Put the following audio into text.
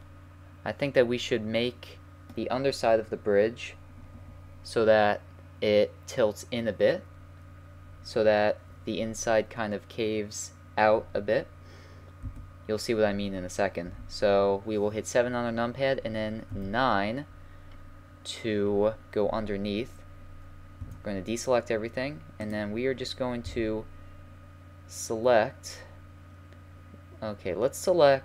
I think that we should make the underside of the bridge so that it tilts in a bit, so that the inside kind of caves out a bit. You'll see what I mean in a second. So we will hit 7 on our numpad and then 9 to go underneath. We're going to deselect everything, and then we are just going to select, okay, let's select